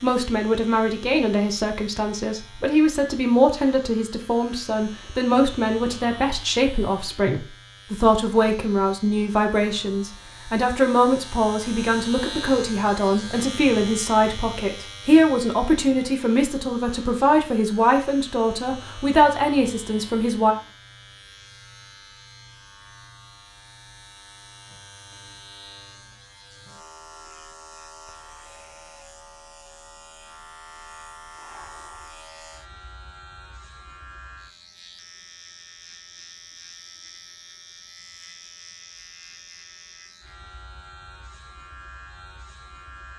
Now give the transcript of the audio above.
Most men would have married again under his circumstances, but he was said to be more tender to his deformed son than most men were to their best shapen offspring. The thought of Wakem roused new vibrations, and after a moment's pause he began to look at the coat he had on and to feel in his side pocket. Here was an opportunity for Mr. Tulliver to provide for his wife and daughter without any assistance from his wife.